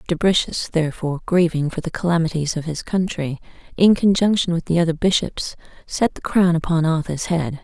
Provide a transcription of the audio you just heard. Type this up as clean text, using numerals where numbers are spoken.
Dubricius, therefore, grieving for the calamities of his country, in conjunction with the other bishops, set the crown upon Arthur's head,